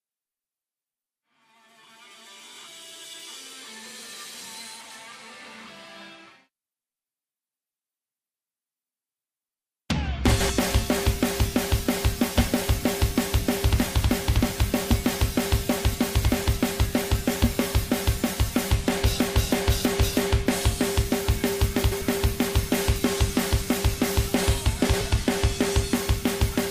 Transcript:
(no speech)